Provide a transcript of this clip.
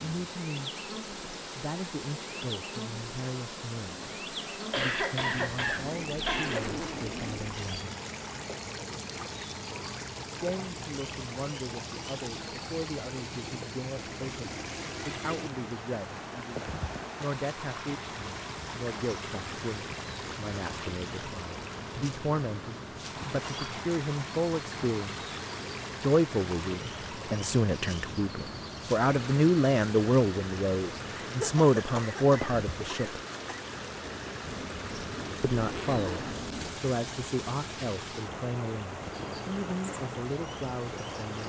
Initially, that is the ancient goal for the imperial command, to be beyond all right creators to their father beloved. Standing to look in wonder with the others before the others who could dare open, which outwardly was red, nor death hath reached me, nor guilt hath seen my master made this man, to be tormented, but to secure him full experience. Joyful were we, and soon it turned to weeping, for out of the new land the whirlwind rose, and smote upon the forepart of the ship. Could not follow it, so as to see aught else than plain land, even as the little clouds of thunder